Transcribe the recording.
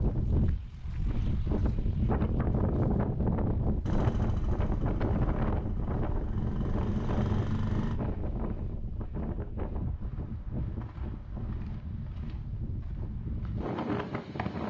(no speech)